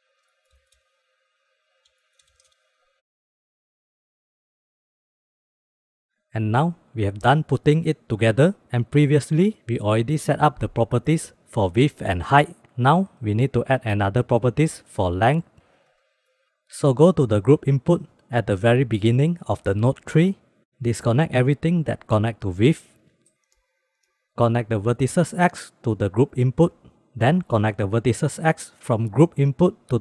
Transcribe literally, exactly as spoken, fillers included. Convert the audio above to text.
And now we have done putting it together, and previously we already set up the properties for width and height. Now we need to add another properties for length. So go to the group input at the very beginning of the node tree, disconnect everything that connect to width, connect the vertices X to the group input, then connect the vertices X from group input to